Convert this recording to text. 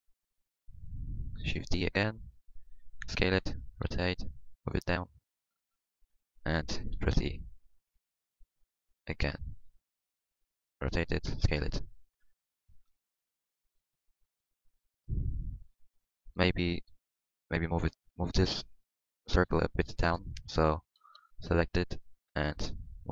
Shift D again, scale it, rotate, move it down, and press E again. Rotate it, scale it. Maybe move this circle a bit down. So select it and